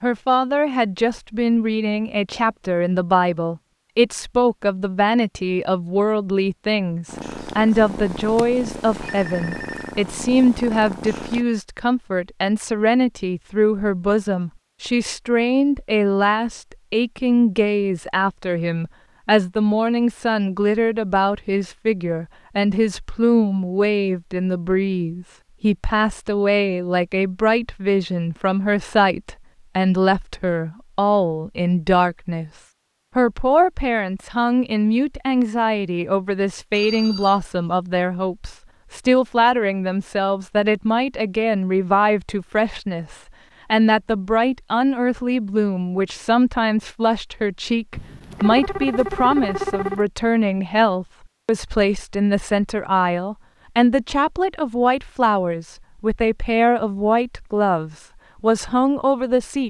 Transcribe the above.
Her father had just been reading a chapter in the Bible. It spoke of the vanity of worldly things and of the joys of heaven. It seemed to have diffused comfort and serenity through her bosom. She strained a last aching gaze after him as the morning sun glittered about his figure and his plume waved in the breeze. He passed away like a bright vision from her sight and left her all in darkness. Her poor parents hung in mute anxiety over this fading blossom of their hopes, still flattering themselves that it might again revive to freshness, and that the bright unearthly bloom which sometimes flushed her cheek might be the promise of returning health. Was placed in the center aisle, and the chaplet of white flowers, with a pair of white gloves, was hung over the seat